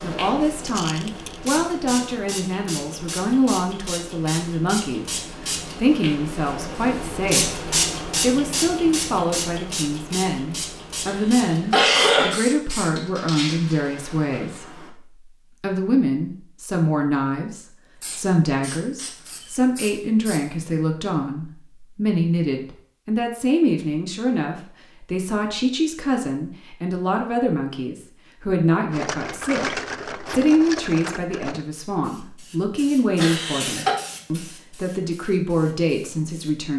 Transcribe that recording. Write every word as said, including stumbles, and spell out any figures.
All this time, while the doctor and his animals were going along towards the land of the monkeys, thinking themselves quite safe, they were still being followed by the king's men. Of the men, the greater part were armed in various ways. Of the women, some wore knives, some daggers, some ate and drank as they looked on. Many knitted. And that same evening, sure enough, they saw Chi-Chi's cousin and a lot of other monkeys, who had not yet got sick, sitting in the trees by the edge of a swamp, looking and waiting for them, that the decree bore date since his return